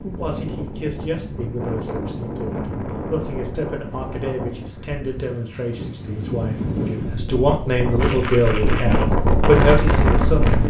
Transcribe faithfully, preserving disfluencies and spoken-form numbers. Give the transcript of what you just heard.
Was it just yesterday with those lips, he thought, looking at Stepan Arkadyevitch's tender demonstrations to his wife as to what name the little girl would have when noticing a sudden